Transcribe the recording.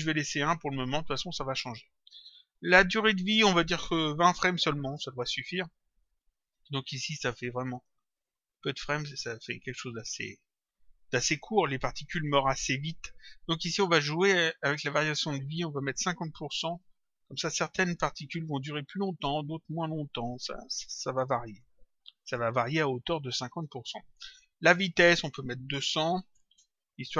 Je vais laisser 1 pour le moment, de toute façon ça va changer. La durée de vie, on va dire que 20 frames seulement, ça doit suffire. Donc ici ça fait vraiment peu de frames, ça fait quelque chose d'assez court, les particules meurent assez vite. Donc ici on va jouer avec la variation de vie, on va mettre 50%, comme ça certaines particules vont durer plus longtemps, d'autres moins longtemps, ça va varier. Ça va varier à hauteur de 50%. La vitesse, on peut mettre 200, histoire